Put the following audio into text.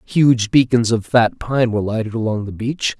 Huge beacons of fat pine were lighted along the beach,